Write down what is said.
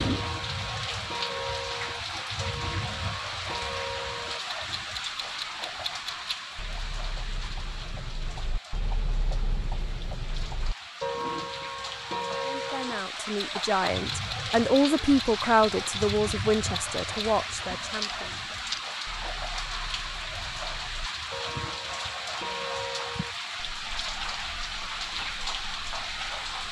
Out to meet the giant, and all the people crowded to the walls of Winchester to watch their champion.